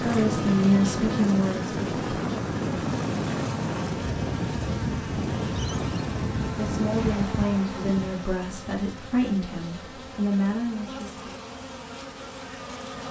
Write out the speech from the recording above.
That is the meanest speaking words. The smoldering flames within their breast that it frightened him, and the manner in which he spoke.